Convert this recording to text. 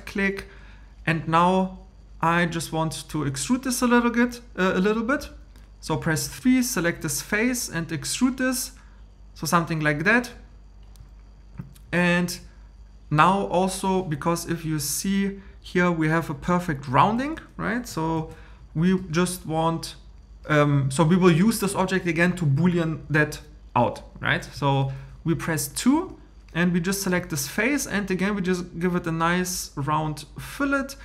click. And now I just want to extrude this a little bit. So press 3, select this face and extrude this. So something like that. And now also, because if you see here, we have a perfect rounding, right? So we just want, so we will use this object again to Boolean that out, right? So we press 2 and we just select this face, and again we just give it a nice round fillet.